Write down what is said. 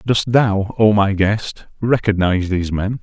Dost thou, O my guest, recognize these men?